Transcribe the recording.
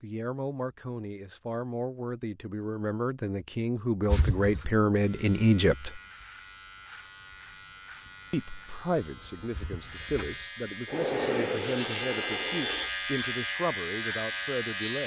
Guglielmo Marconi is far more worthy to be remembered than the king who built the Great Pyramid in Egypt. Deep private significance to Phyllis that it was necessary for him to head a pursuit into the shrubbery without further delay.